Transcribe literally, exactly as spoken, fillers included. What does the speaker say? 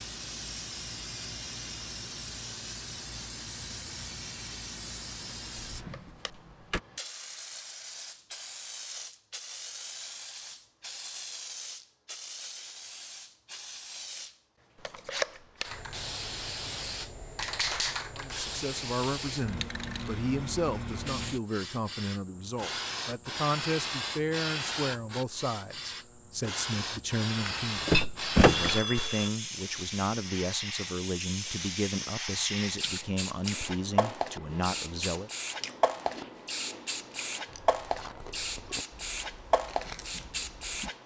The success of our representative, but he himself does not feel very confident of the result. Let the contest be fair and square on both sides, said Smith, the chairman of the kingdom. Was everything which was not of the essence of religion to be given up as soon as it became unpleasing to a knot of zealots?